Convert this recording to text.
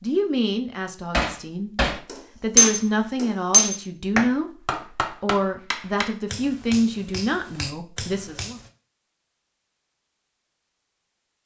"Do you mean," asked Augustine, "that there is nothing at all that you do know, or that of the few things you do not know, this is one?"